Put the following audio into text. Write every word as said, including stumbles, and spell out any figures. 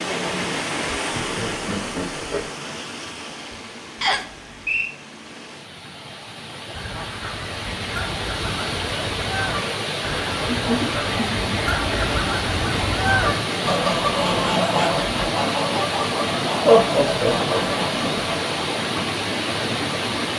Oh, oh, oh.